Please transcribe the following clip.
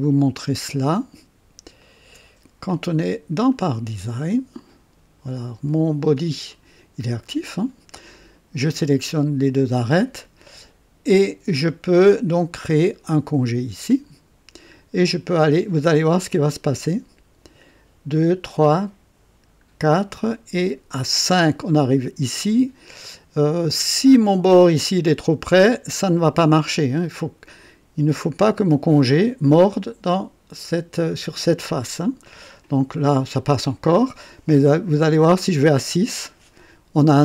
vous montrer cela. Quand on est dans Power Design, voilà, mon body il est actif, hein. Je sélectionne les deux arêtes et je peux donc créer un congé ici. Et je peux aller, vous allez voir ce qui va se passer. 2, 3, 4 et à 5, on arrive ici. Si mon bord ici il est trop près, ça ne va pas marcher, hein. Il ne faut pas que mon congé morde sur cette face, hein. Donc là, ça passe encore, mais vous allez voir, si je vais à 6, on a